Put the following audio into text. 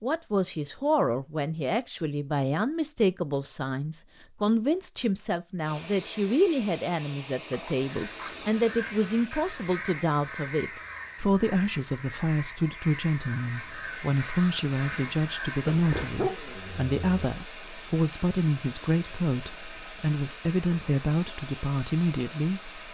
What was his horror when he actually, by unmistakable signs, convinced himself now that he really had enemies at the table, and that it was impossible to doubt of it. Before the ashes of the fire stood two gentlemen, one of whom she rightly judged to be the notary, and the other, who was buttoning his great coat, and was evidently about to depart immediately,